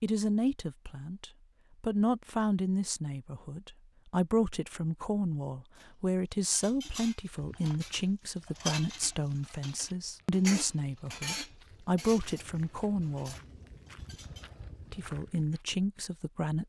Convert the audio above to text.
It is a native plant, but not found in this neighbourhood. I brought it from Cornwall, where it is so plentiful in the chinks of the granite stone fences, and in this neighbourhood. I brought it from Cornwall, plentiful in the chinks of the granite